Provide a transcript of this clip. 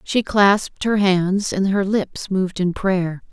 She clasped her hands and her lips moved in prayer.